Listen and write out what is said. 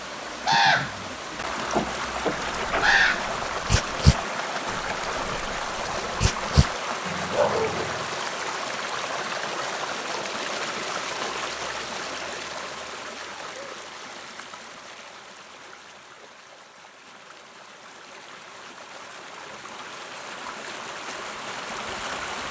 (no speech)